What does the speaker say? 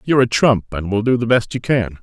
You're a Trump and will do the best you can.